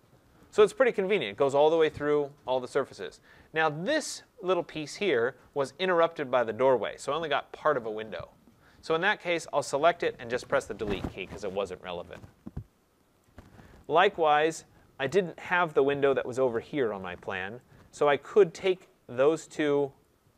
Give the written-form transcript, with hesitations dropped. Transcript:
So it's pretty convenient. It goes all the way through all the surfaces. Now this little piece here was interrupted by the doorway, so I only got part of a window. So in that case, I'll select it and just press the delete key because it wasn't relevant. Likewise, I didn't have the window that was over here on my plan, so I could take those two